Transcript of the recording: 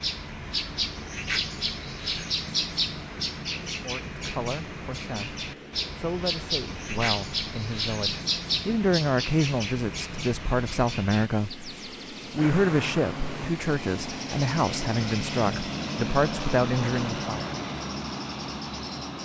or color, or scent, so let us say well in his village. Even during our occasional visits to this part of South America, we heard of a ship, 2 churches, and a house having been struck, and the parts without injuring the fire.